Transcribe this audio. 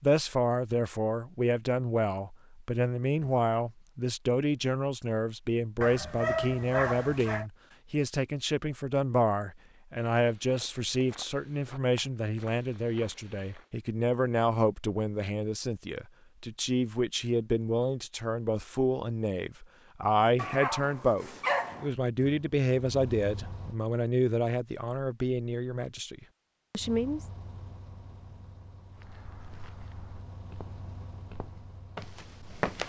Thus far, therefore, we have done well, but in the meanwhile, this doughty general's nerves being braced by the keen air of Aberdeen, he has taken shipping for Dunbar, and I have just received certain information that he landed there yesterday. He could never now hope to win the hand of Cynthia, to achieve which he had been willing to turn both fool and knave. I had turned both. It was my duty to behave as I did, the moment I knew that I had the honour of being near your Majesty. She means?